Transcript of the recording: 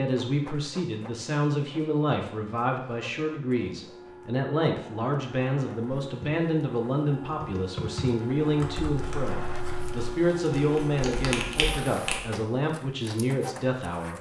Yet as we proceeded, the sounds of human life revived by short degrees, and at length large bands of the most abandoned of a London populace were seen reeling to and fro. The spirits of the old man again flickered up, as a lamp which is near its death hour